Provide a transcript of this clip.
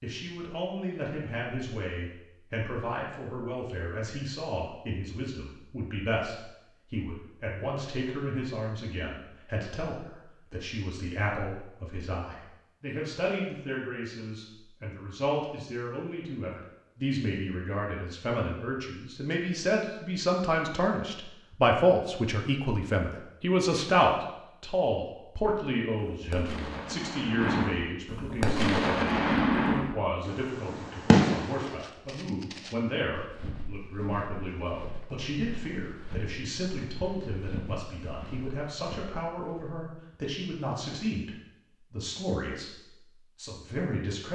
if she would only let him have his way, and provide for her welfare as he saw, in his wisdom, would be best, he would at once take her in his arms again, and tell her that she was the apple of his eye. They have studied their graces, and the result is there only too evident. These may be regarded as feminine virtues, and may be said to be sometimes tarnished by faults which are equally feminine. He was a stout, tall, portly old gentleman, 60 years of age, but looking seamed. It was a difficulty to horse on horseback, but who, when there, looked remarkably well. But she did fear that if she simply told him that it must be done, he would have such a power over her that she would not succeed. The stories, so very discredited,